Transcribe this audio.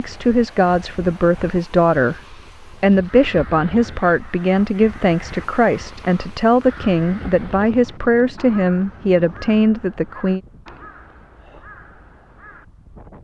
thanks to his gods for the birth of his daughter, and the bishop on his part began to give thanks to Christ, and to tell the king that by his prayers to him he had obtained that the queen